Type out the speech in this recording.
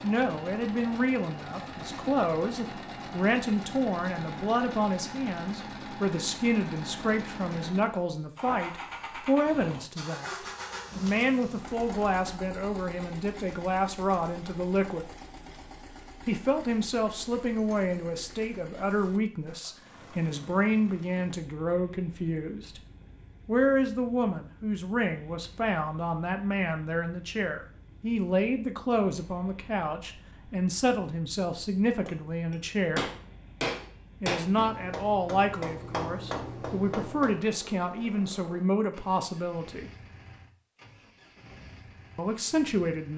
No, it had been real enough. His clothes, rent and torn, and the blood upon his hands, where the skin had been scraped from his knuckles in the fight, bore evidence to that. The man with the full glass bent over him and dipped a glass rod into the liquid. He felt himself slipping away into a state of utter weakness, and his brain began to grow confused. Where is the woman whose ring was found on that man there in the chair? He laid the clothes upon the couch and settled himself significantly in a chair. It is not at all likely, of course, but we prefer to discount even so remote a possibility. Accentuated